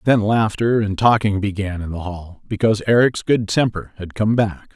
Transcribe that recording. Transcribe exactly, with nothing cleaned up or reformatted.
Then laughter and talking began in the hall, because Eric's good temper had come back.